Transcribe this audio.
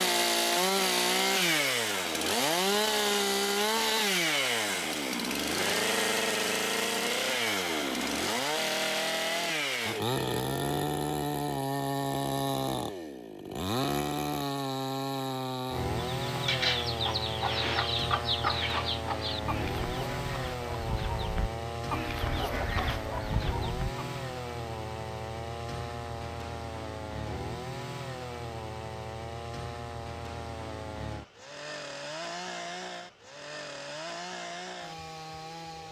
(no speech)